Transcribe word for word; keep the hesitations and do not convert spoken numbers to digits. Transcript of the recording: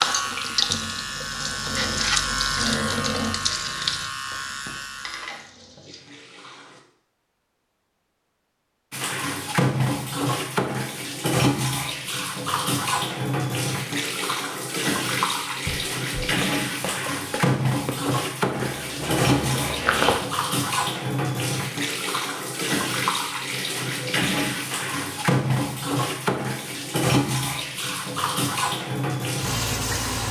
(no speech)